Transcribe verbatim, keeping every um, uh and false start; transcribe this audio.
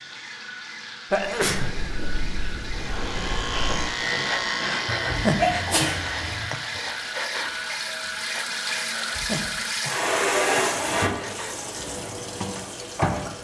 (no speech)